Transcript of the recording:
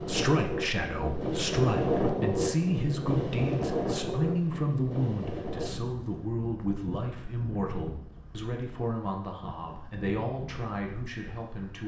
Strike, shadow, strike, and see his good deeds springing from the wound to sow the world with life immortal. Was ready for him on the hob, and they all tried who should help him to